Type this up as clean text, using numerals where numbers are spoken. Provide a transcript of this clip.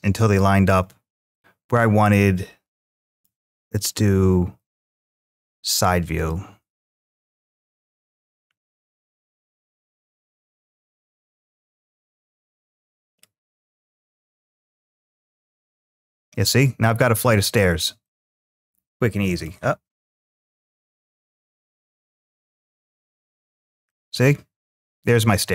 until they lined up where I wanted. Let's do side view. Yeah, see? Now I've got a flight of stairs. Quick and easy. Oh. See? There's my stairs.